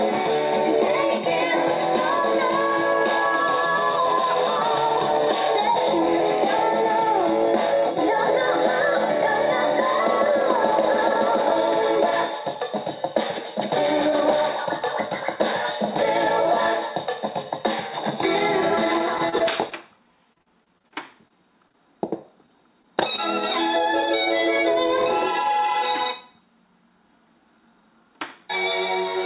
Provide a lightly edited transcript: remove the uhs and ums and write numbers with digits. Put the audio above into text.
(no speech)